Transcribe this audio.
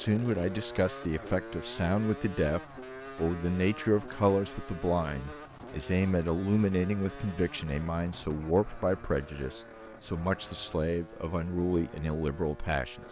Soon would I discuss the effect of sound with the deaf, or the nature of colors with the blind, as aim at illuminating with conviction a mind so warped by prejudice, so much the slave of unruly and illiberal passions.